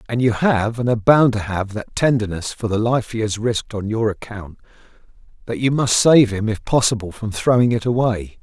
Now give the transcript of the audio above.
And you have and are bound to have that tenderness for the life he has risked on your account, that you must save him if possible from throwing it away.